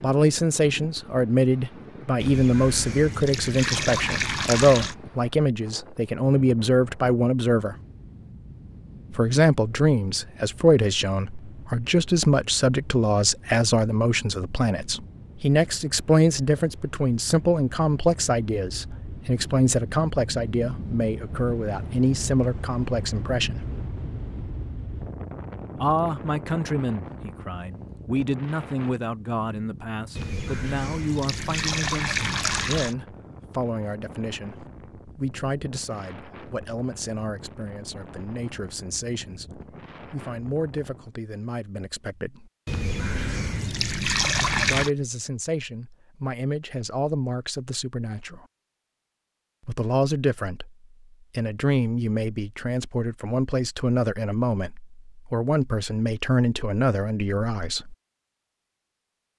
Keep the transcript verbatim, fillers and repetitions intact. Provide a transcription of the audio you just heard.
Bodily sensations are admitted by even the most severe critics of introspection, although, like images, they can only be observed by one observer. For example, dreams, as Freud has shown, are just as much subject to laws as are the motions of the planets. He next explains the difference between simple and complex ideas, and explains that a complex idea may occur without any similar complex impression. "Ah, my countrymen," he cried, "we did nothing without God in the past, but now you are fighting against him." Then, following our definition, we tried to decide what elements in our experience are of the nature of sensations. We find more difficulty than might have been expected. Regarded as a sensation, my image has all the marks of the supernatural. But the laws are different. In a dream, you may be transported from one place to another in a moment, or one person may turn into another under your eyes.